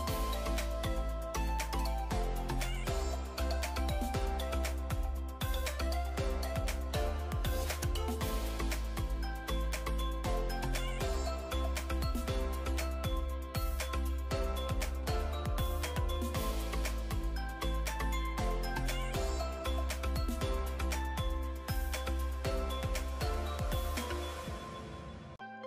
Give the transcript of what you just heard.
(no speech)